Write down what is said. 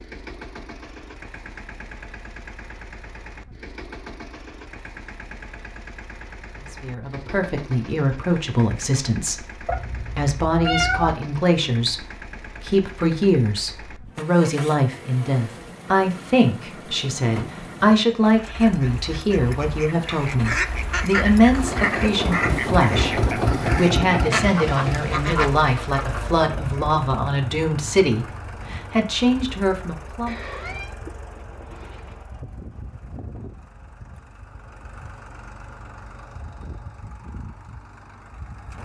Of a perfectly irreproachable existence, as bodies caught in glaciers keep for years a rosy life in death. "I think," she said, "I should like Henry to hear what you have told me. The immense accretion of flesh, which had descended on her in middle life like a flood of lava on a doomed city, had changed her from a plump..."